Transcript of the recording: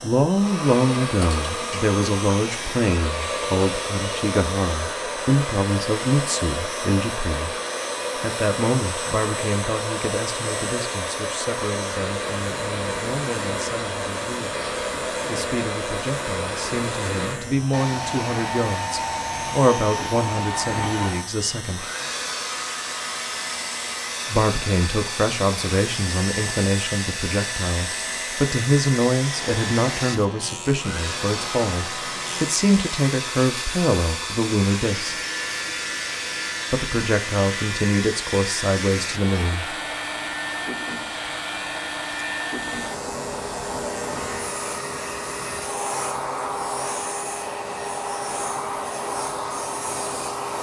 Long, long ago, there was a large plain called Arachigahara in the province of Mutsu in Japan. At that moment, Barbicane thought he could estimate the distance which separated them from the planet longer than 700 leagues. The speed of the projectile seemed to him to be more than 200 yards, or about 170 leagues a second. Barbicane took fresh observations on the inclination of the projectile, but to his annoyance it had not turned over sufficiently for its fall. It seemed to take a curve parallel to the lunar disk. But the projectile continued its course sideways to the moon.